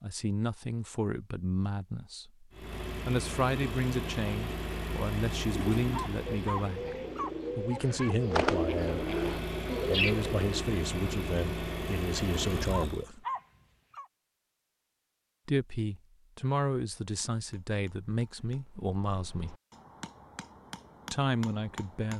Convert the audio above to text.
I see nothing for it but madness. Unless Friday brings a change, or unless she's willing to let me go back. Well, we can see him reply out. And notice by his face which of them it is he is so charmed with. Dear P, tomorrow is the decisive day that makes me or mars me. Time when I could bear